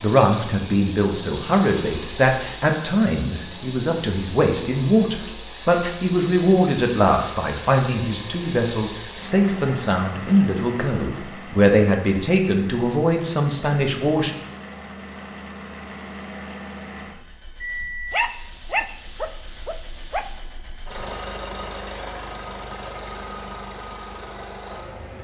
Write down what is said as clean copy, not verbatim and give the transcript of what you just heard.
The raft had been built so hurriedly that at times he was up to his waist in water, but he was rewarded at last by finding his 2 vessels safe and sound in a little cove, where they had been taken to avoid some Spanish warship.